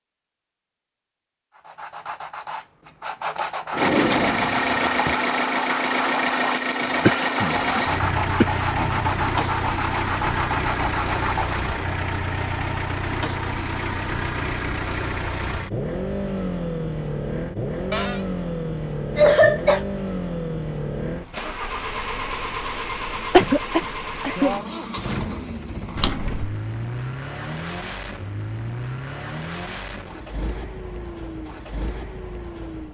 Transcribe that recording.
(no speech)